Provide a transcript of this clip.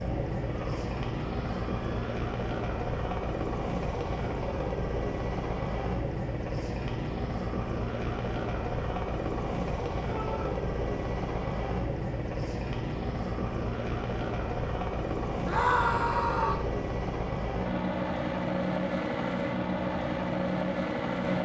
(no speech)